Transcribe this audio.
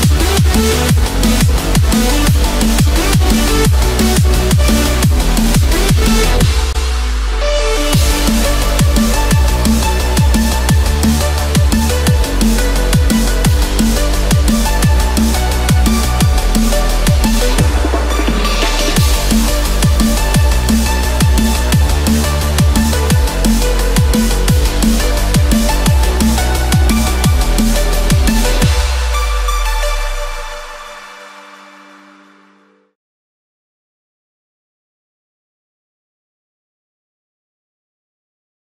(no speech)